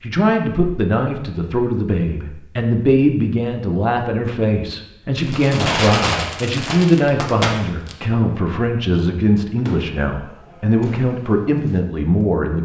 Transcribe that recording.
She tried to put the knife to the throat of the babe, and the babe began to laugh in her face, and she began to cry, and she threw the knife behind her. Count for French as against English now, and they will count for infinitely more in the